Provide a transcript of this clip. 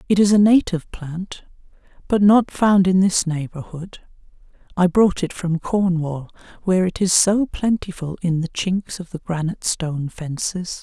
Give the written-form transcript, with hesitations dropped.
It is a native plant, but not found in this neighbourhood. I brought it from Cornwall, where it is so plentiful in the chinks of the granite stone fences.